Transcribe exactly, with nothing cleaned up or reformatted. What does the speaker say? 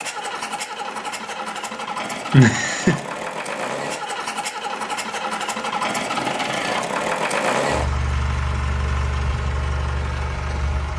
(no speech)